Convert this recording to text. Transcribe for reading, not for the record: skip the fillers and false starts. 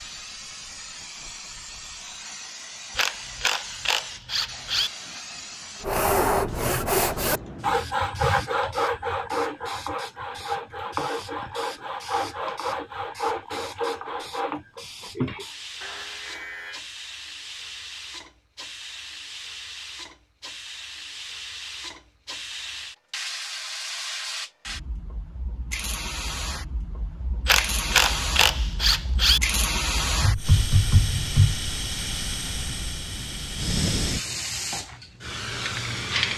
(no speech)